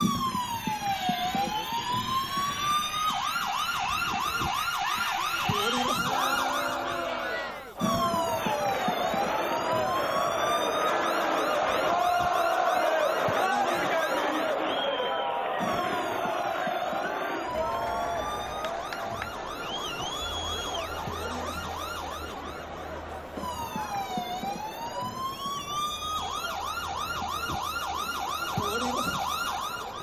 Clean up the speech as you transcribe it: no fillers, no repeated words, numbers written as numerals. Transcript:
(no speech)